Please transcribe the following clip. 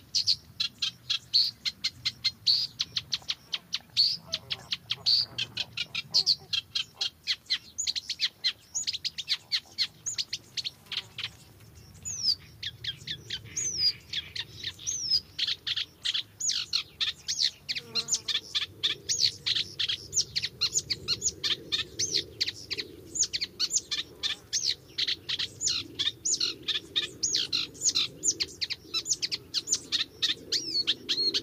(no speech)